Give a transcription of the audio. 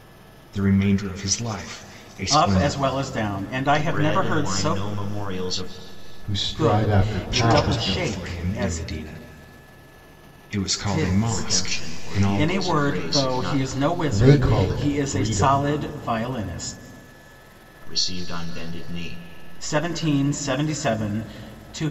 the remainder of his life. Up as well as down, and I have never heard so no memorials of who strive after double shake as Medina. It was called a mosque. In a word, though he is no wizard, he is a solid violinist. Received on bended knee. 1777